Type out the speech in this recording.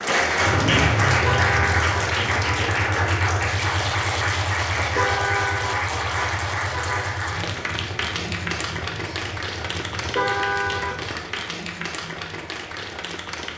(no speech)